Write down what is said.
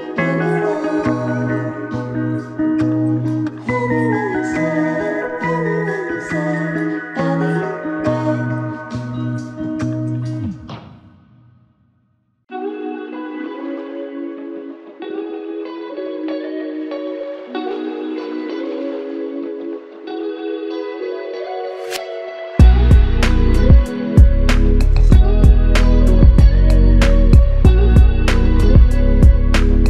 (no speech)